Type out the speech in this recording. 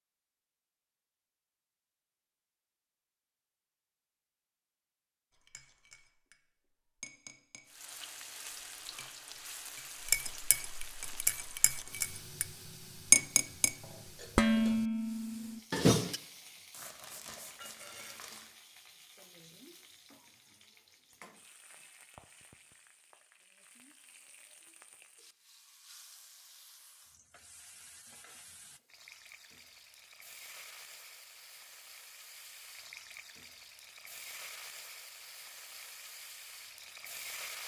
(no speech)